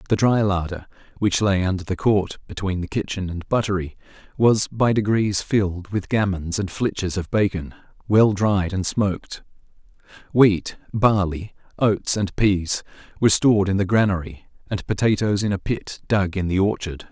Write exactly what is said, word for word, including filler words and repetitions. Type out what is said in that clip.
The dry larder, which lay under the court between the kitchen and buttery, was by degrees filled with gammons and flitches of bacon, well dried and smoked. Wheat, barley, oats and peas were stored in the granary, and potatoes in a pit dug in the orchard.